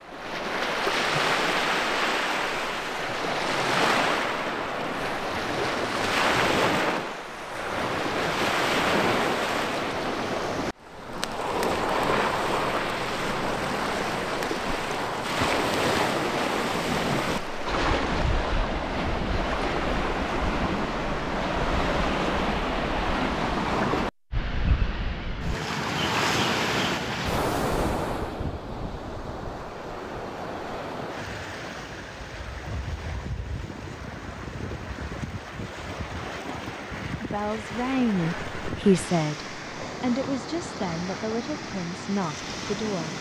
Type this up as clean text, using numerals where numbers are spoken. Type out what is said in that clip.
Bells rang, he said, and it was just then that the little prince knocked at the door.